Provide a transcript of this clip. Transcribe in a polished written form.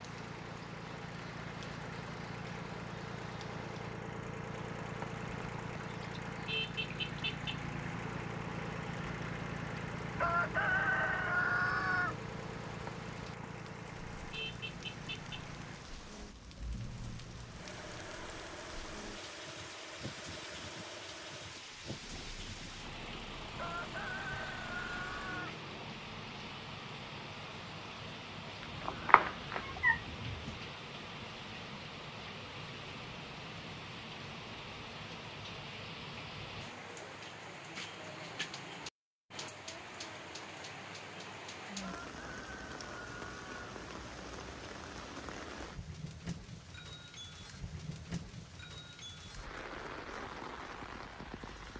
(no speech)